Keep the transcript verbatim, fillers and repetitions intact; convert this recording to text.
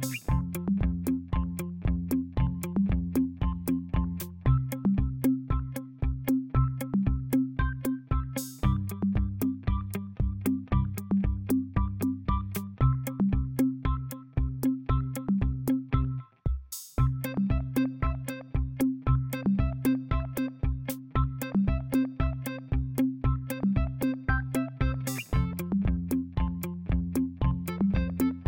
(no speech)